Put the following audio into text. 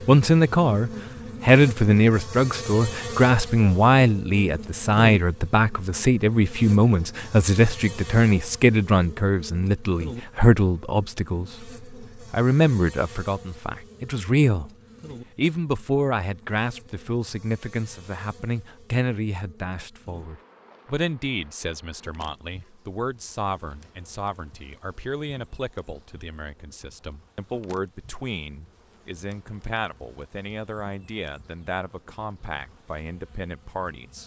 Once in the car, headed for the nearest drugstore, grasping wildly at the side or at the back of the seat every few moments as the district attorney skidded round curves and literally hurdled obstacles. I remembered a forgotten fact. It was real. Even before I had grasped the full significance of the happening, Kennedy had dashed forward. But indeed, says Mr. Motley, the words sovereign and sovereignty are purely inapplicable to the American system. The simple word between is incompatible with any other idea than that of a compact by independent parties.